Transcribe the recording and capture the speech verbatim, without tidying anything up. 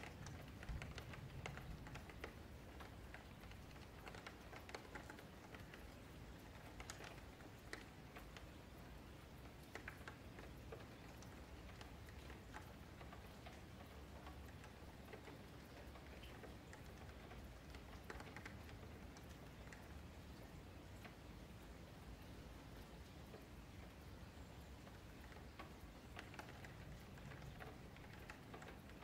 (no speech)